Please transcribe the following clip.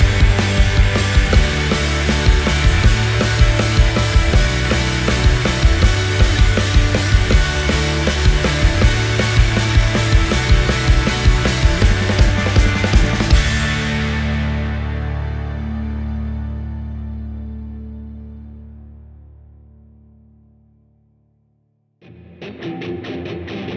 (no speech)